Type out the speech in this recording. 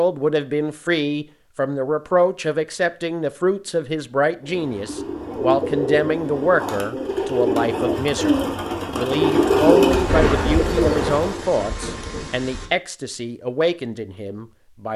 world would have been free from the reproach of accepting the fruits of his bright genius while condemning the worker to a life of misery, relieved only by the beauty of his own thoughts and the ecstasy awakened in him